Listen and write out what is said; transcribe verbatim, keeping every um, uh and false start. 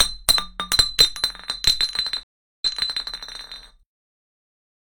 (no speech)